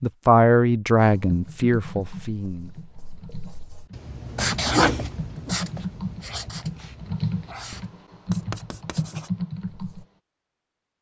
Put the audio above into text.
the fiery dragon, fearful fiend.